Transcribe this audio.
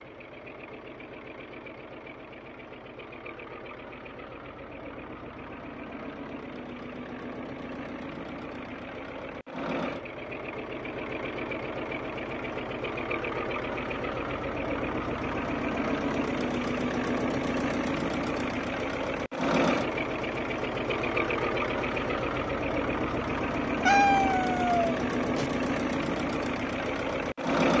(no speech)